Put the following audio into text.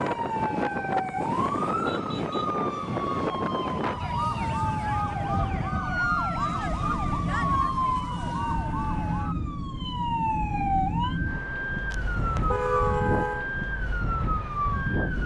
(no speech)